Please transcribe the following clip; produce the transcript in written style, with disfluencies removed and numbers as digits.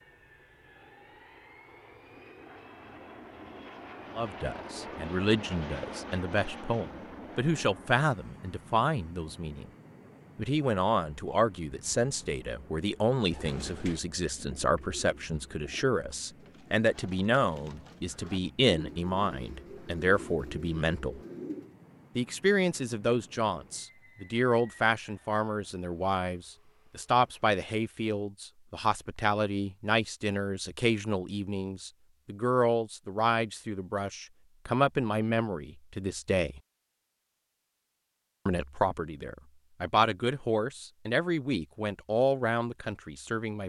Love does, and religion does, and the best poem. But who shall fathom and define those meanings? But he went on to argue that sense data were the only things of whose existence our perceptions could assure us, and that to be known is to be in a mind, and therefore to be mental. The experiences of those jaunts, the dear old-fashioned farmers and their wives, the stops by the hayfields, the hospitality, nice dinners, occasional evenings, the girls, the rides through the brush, come up in my memory to this day. Permanent property there. I bought a good horse, and every week went all round the country serving my